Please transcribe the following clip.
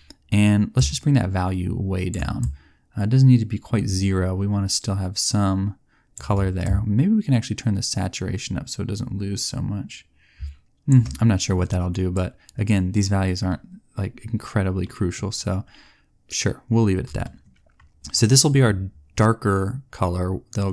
And let's just bring that value way down. It doesn't need to be quite 0. We want to still have some color there. Maybe we can actually turn the saturation up so it doesn't lose so much. I'm not sure what that'll do, but again, these values aren't like incredibly crucial, so sure, we'll leave it at that. So this will be our darker color. That'll